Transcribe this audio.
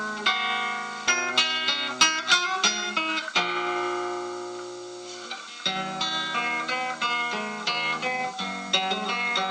(no speech)